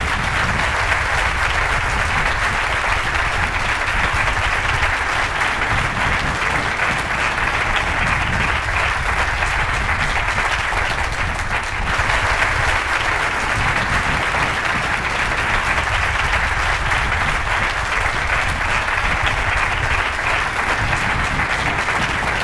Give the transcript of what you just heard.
(no speech)